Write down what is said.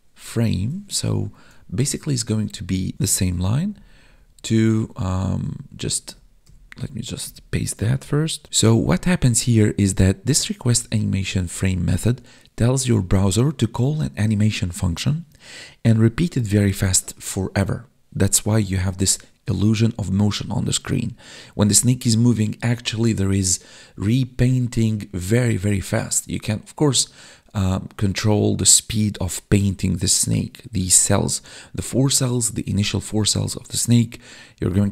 frame. So basically it's going to be the same line to let me just paste that first. So what happens here is that this request animation frame method tells your browser to call an animation function and repeat it very fast forever. That's why you have this illusion of motion on the screen. When the snake is moving, actually there is repainting very, very fast. You can, of course, control the speed of painting the snake. These cells, the 4 cells, the initial 4 cells of the snake, you're going